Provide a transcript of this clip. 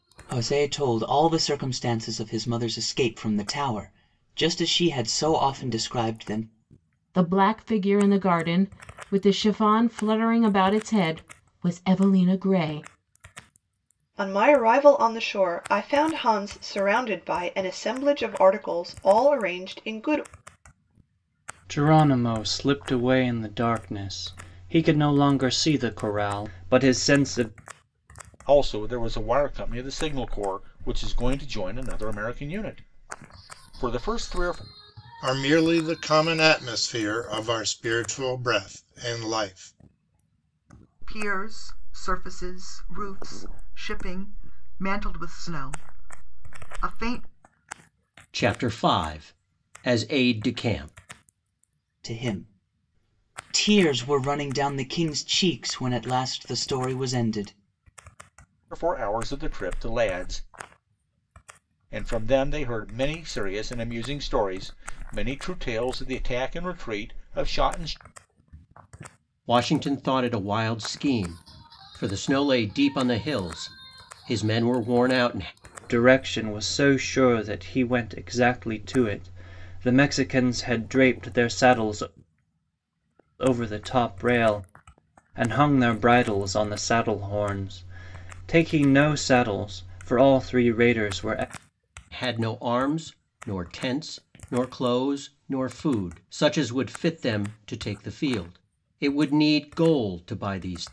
José told all the circumstances of his mother's escape from the tower, just as she had so often described them. The black figure in the garden, with the chiffon fluttering about its head, was Evelina Gray. On my arrival on the shore, I found Hans surrounded by an assemblage of articles all arranged in good order. Geronimo slipped away in the darkness. He could no longer see the corral, but his sense of... Also, there was a wire company of the Signal Corps, which is going to join another American unit. For the first 3 or 4... are merely the common atmosphere of our spiritual breath and life. Piers, surfaces, roofs, shipping, mantled with snow. A faint... Chapter 5. As aide-de-camp. To him. Tears were running down the king's cheeks when at last the story was ended. 4 hours of the trip to lads, and from them they heard many serious and amusing stories, many true tales of the attack and retreat, of shot and... Washington thought it a wild scheme, for the snow lay deep on the hills. His men were worn out and direction was so sure that he went exactly to it. The Mexicans had draped their saddles over the top rail and hung their bridles on the saddle horns, taking no saddles, for all 3 raiders had no arms, nor tents, nor clothes, nor food, such as would fit them to take the field. It would need gold to buy these